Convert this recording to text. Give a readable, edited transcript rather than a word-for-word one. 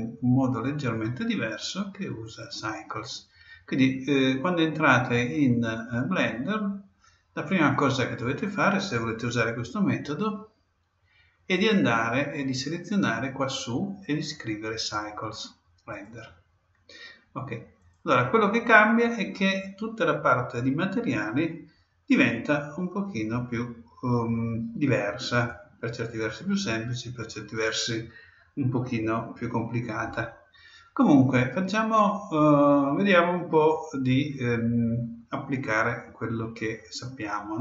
un modo leggermente diverso che usa Cycles. Quindi quando entrate in Blender, la prima cosa che dovete fare, se volete usare questo metodo, è di andare e di selezionare qua su e di scrivere Cycles Render. Ok, allora quello che cambia è che tutta la parte di materiali diventa un pochino più diversa, per certi versi più semplici, per certi versi un pochino più complicata. Comunque vediamo un po' di applicare quello che sappiamo.